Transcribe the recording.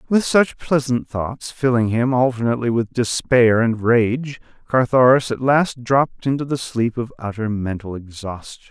With such pleasant thoughts filling him alternately with despair and rage, Carthoris at last dropped into the sleep of utter mental exhaustion.